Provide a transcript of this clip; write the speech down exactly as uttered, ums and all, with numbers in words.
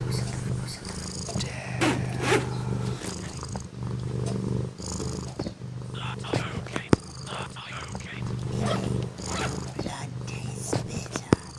Blood tastes bitter.